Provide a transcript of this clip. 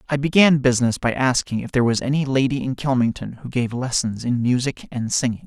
I began business by asking if there was any lady in Kilmington who gave lessons in music and singing.